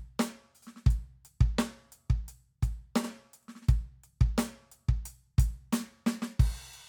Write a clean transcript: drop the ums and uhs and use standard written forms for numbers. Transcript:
(no speech)